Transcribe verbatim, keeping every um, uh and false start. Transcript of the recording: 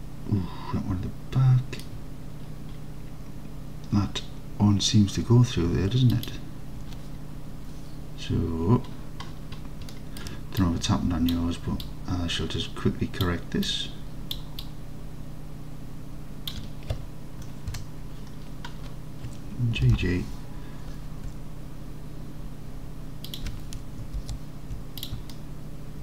Ooh, that one at the back. That one seems to go through there, doesn't it? So, don't know if it's happened on yours, but I shall just quickly correct this. G G.